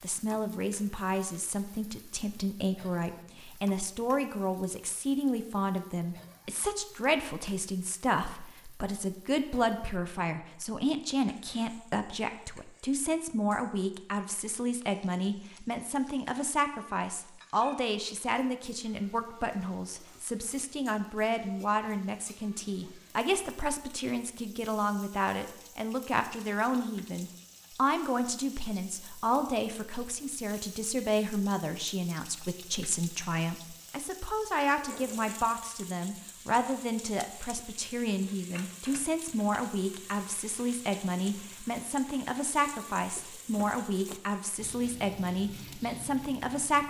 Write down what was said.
The smell of raisin pies is something to tempt an anchorite, and the Story Girl was exceedingly fond of them. It's such dreadful tasting stuff, but it's a good blood purifier, so Aunt Janet can't object to it. 2 cents more a week out of Cicely's egg money meant something of a sacrifice. All day she sat in the kitchen and worked buttonholes, subsisting on bread and water and Mexican tea. I guess the Presbyterians could get along without it and look after their own heathen. I'm going to do penance all day for coaxing Sarah to disobey her mother, she announced with chastened triumph. I suppose I ought to give my box to them rather than to Presbyterian heathen. 2 cents more a week out of Cicely's egg money meant something of a sacrifice. More a week out of Cicely's egg money meant something of a sacrifice.